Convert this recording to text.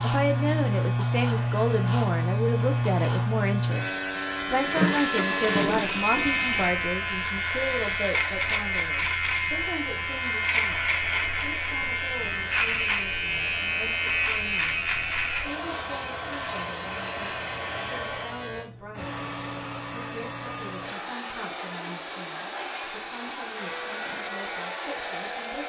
If I had known it was the famous Golden Horn I would have looked at it with more interest, but I saw nothing save a lot of moth-eaten barges and some queer little boats like sounding off. Sometimes it changes tack, sweeps down a hole in the sandy masonry, and bumps its way in. Some of these fly asleep over there in the bushes, under the sour old briars. This here puppy was from some pump down in the stream. The punch on each sometimes make a footprint in this